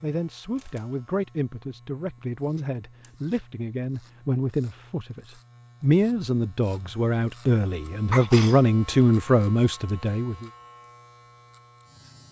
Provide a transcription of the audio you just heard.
They then swoop down with great impetus directly at one's head, lifting again when within a foot of it. Mears and the dogs were out early and have been running to and fro most of the day with